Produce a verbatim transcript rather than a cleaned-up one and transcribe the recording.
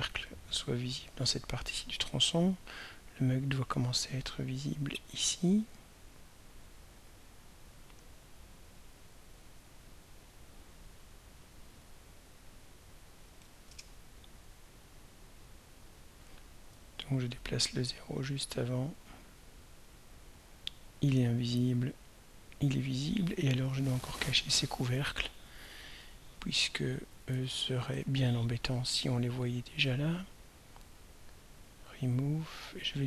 soit visible dans cette partie du tronçon. Le mug doit commencer à être visible ici. Donc je déplace le zéro juste avant. Il est invisible, il est visible, et alors je dois encore cacher ces couvercles, puisque eux seraient bien embêtants si on les voyait déjà là. Remove, je vais